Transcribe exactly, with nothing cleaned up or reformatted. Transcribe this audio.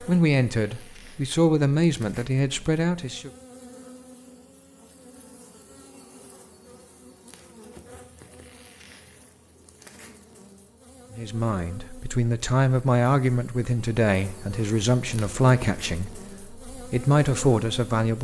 When we entered, we saw with amazement that he had spread out his sugar. In his mind, between the time of my argument with him today and his resumption of fly catching, it might afford us a valuable